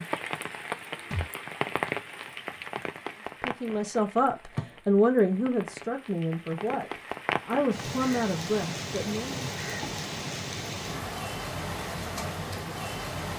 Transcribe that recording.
Picking myself up and wondering who had struck me and for what. I was plumb out of breath, but now...